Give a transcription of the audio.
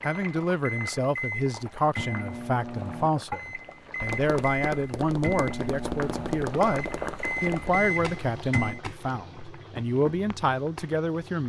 Having delivered himself of his decoction of fact and falsehood, and thereby added one more to the exploits of Peter Blood, he inquired where the captain might be found, and you will be entitled, together with your